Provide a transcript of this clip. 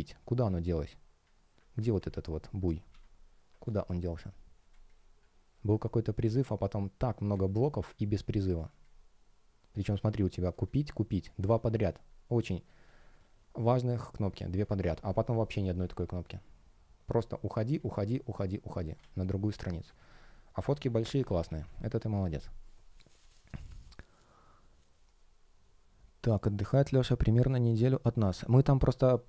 Куда оно делось? Где вот этот вот буй? Куда он делся? Был какой-то призыв, а потом так много блоков и без призыва. Причем смотри, у тебя купить, купить. 2 подряд. Очень важных кнопки. 2 подряд. А потом вообще ни одной такой кнопки. Просто уходи, уходи, уходи, уходи. На другую страницу. А фотки большие, классные. Это ты молодец. Так, отдыхает Леша примерно неделю от нас. Мы там просто